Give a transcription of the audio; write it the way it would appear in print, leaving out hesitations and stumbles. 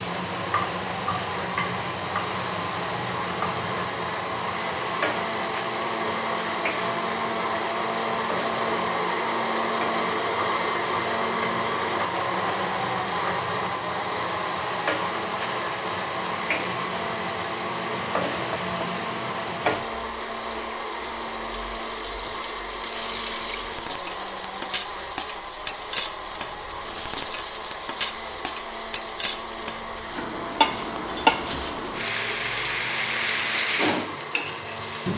(no speech)